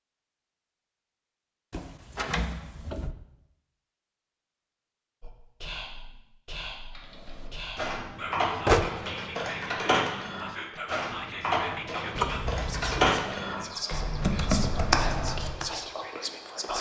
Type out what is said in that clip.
(no speech)